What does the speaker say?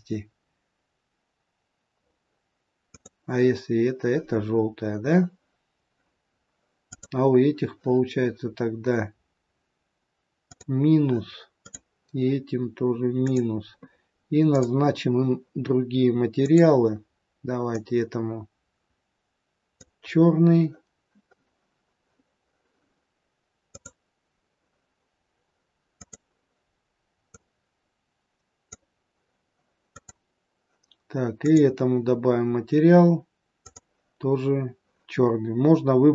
А если это желтая, да? А у этих получается тогда минус. И этим тоже минус. И назначим им другие материалы. Давайте этому черный. Так, и этому добавим материал тоже черный. Можно выбрать